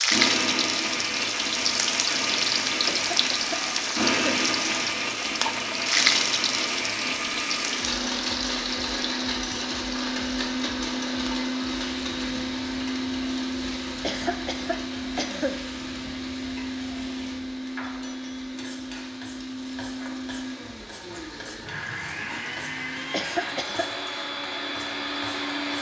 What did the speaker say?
(no speech)